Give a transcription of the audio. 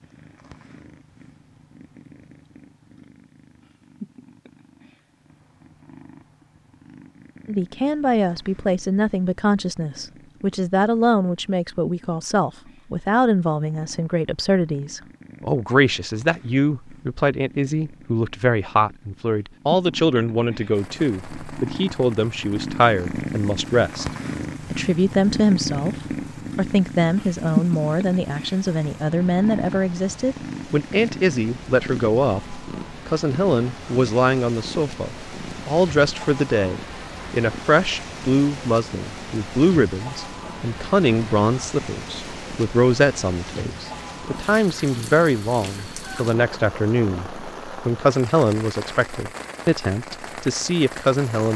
Be can by us be placed in nothing but consciousness, which is that alone which makes what we call self, without involving us in great absurdities. Oh, gracious, is that you? Replied Aunt Izzie, who looked very hot and flurried. All the children wanted to go too, but he told them she was tired and must rest. Attribute them to himself? Or think them his own more than the actions of any other men that ever existed? When Aunt Izzie let her go off, Cousin Helen was lying on the sofa, all dressed for the day, in a fresh blue muslin with blue ribbons and cunning bronze slippers with rosettes on the toes. The time seemed very long till the next afternoon, when Cousin Helen was expected. An attempt to see if Cousin Helen